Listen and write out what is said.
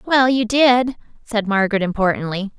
"Well, you did," said Margaret importantly.